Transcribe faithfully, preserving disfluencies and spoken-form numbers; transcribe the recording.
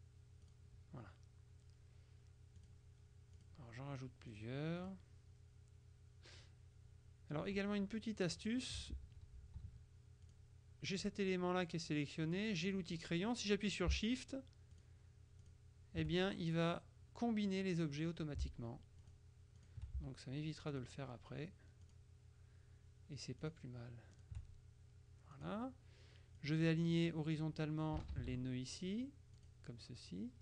Voilà. Alors j'en rajoute plusieurs. Alors également une petite astuce. J'ai cet élément là qui est sélectionné, j'ai l'outil crayon. Si j'appuie sur Shift, eh bien il va combiner les objets automatiquement. Donc ça m'évitera de le faire après. Et c'est pas plus mal. Voilà. Je vais aligner horizontalement les nœuds ici, comme ceci.